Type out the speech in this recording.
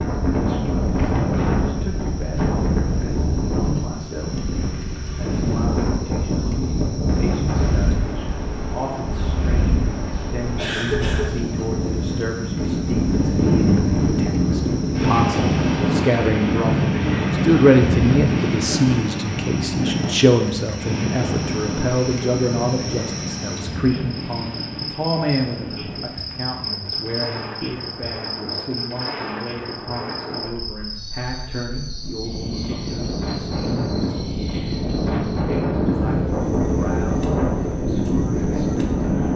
Which could be bad because, myself, has a lot of limitations. Patience often stems from tendency toward the disturbance of statements and hidden context. Potsy, scattering broth, stood ready to nip the besieged in case he should show himself in an effort to repel the juggernaut of justice that was creeping upon them. A tall man with a perplexed countenance, wearing a big badge with City Marshal engraved upon it, stood over him. Half turning, the old woman looked up with the same mystification upon her face as if I had heard the growl of a swine.